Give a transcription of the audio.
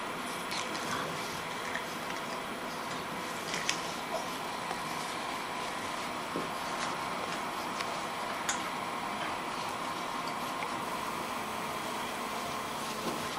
(no speech)